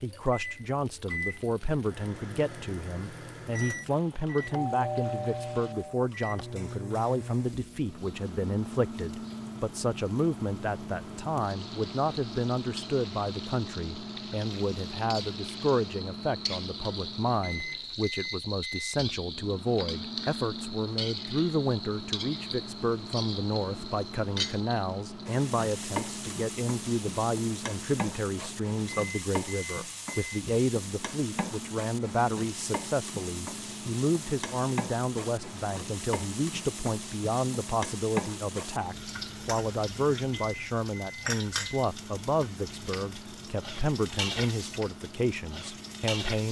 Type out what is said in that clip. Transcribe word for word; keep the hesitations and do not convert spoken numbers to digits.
He crushed Johnston before Pemberton could get to him, and he flung Pemberton back into Vicksburg before Johnston could rally from the defeat which had been inflicted. But such a movement at that time would not have been understood by the country, and would have had a discouraging effect on the public mind, which it was most essential to avoid. Efforts were made through the winter to reach Vicksburg from the north by cutting canals and by attempts to get in through the bayous and tributary streams of the Great River. With the aid of the fleet, which ran the batteries successfully, he moved his army down the west bank until he reached a point beyond the possibility of attack, while a diversion by Sherman at Haynes' Bluff above Vicksburg kept Pemberton in his fortifications. Campaign